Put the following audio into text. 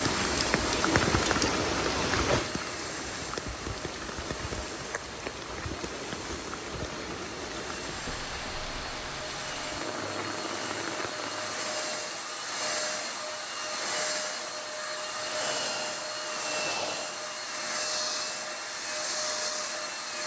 (no speech)